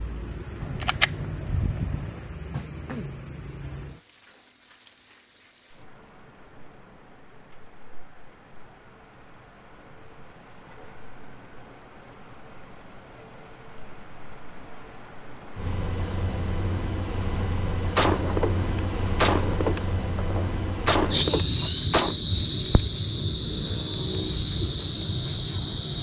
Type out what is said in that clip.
(no speech)